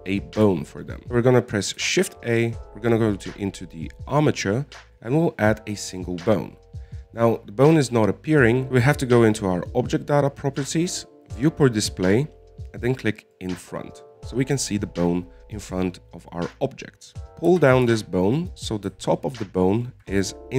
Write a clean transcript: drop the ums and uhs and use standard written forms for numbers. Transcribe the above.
a bone for them. We're going to press Shift A, we're going to go into the armature, and we'll add a single bone. Now, the bone is not appearing. We have to go into our object data properties, viewport display, and then click in front. So we can see the bone in front of our objects. Pull down this bone so the top of the bone is